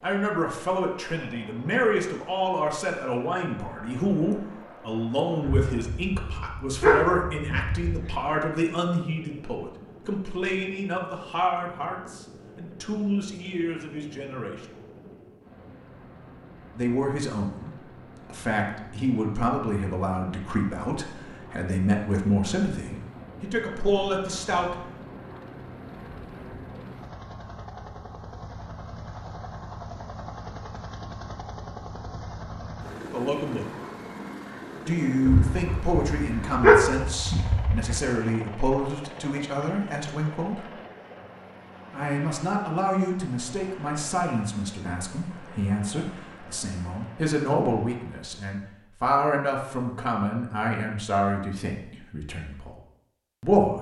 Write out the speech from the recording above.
I remember a fellow at Trinity, the merriest of all our set at a wine party, who, alone with his ink pot, was forever enacting the part of the unheeded poet, complaining of the hard hearts and tuneless years of his generation. They were his own, a fact he would probably have allowed to creep out had they met with more sympathy. He took a pull at the stout. Look. Do you think poetry and common sense necessarily opposed to each other? Asked Wingfold. I must not allow you to mistake my silence, Mr. Bascom, he answered, the same moment. Is a noble weakness, and far enough from common, I am sorry to think, returned Paul. Boy,